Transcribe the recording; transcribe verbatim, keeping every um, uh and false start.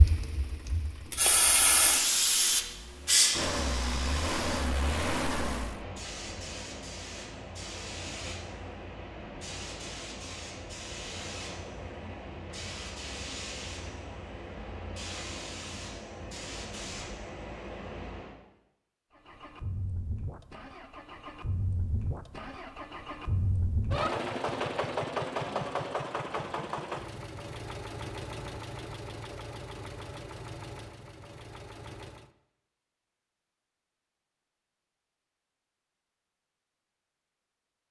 (no speech)